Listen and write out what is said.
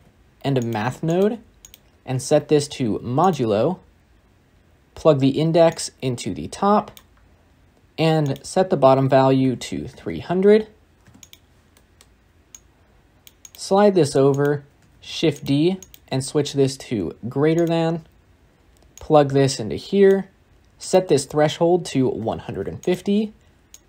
and a math node and set this to modulo, plug the index into the top, and set the bottom value to 300. Slide this over, Shift D, and switch this to greater than. Plug this into here, set this threshold to 150,